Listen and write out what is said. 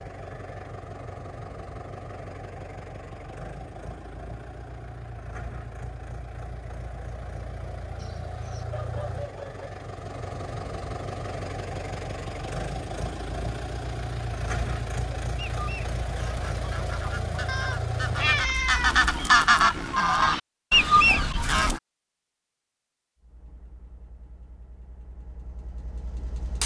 (no speech)